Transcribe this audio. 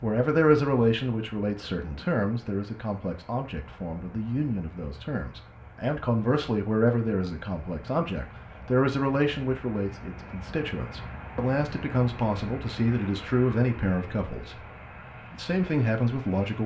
Wherever there is a relation which relates certain terms, there is a complex object formed of the union of those terms. And conversely, wherever there is a complex object, there is a relation which relates its constituents. At last, it becomes possible to see that it is true of any pair of couples. The same thing happens with logical